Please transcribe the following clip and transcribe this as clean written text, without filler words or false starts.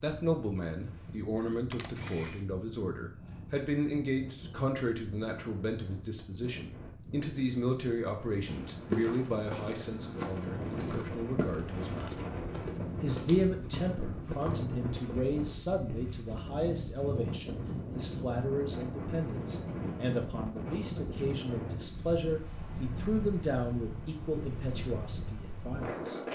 That nobleman, the ornament of the court and of his order, had been engaged, contrary to the natural bent of his disposition, into these military operations merely by a high sense of honor and personal regard to his master. His vehement temper prompted him to raise suddenly to the highest elevation his flatterers and dependents, and upon the least occasion of displeasure he threw them down with equal impetuosity and violence.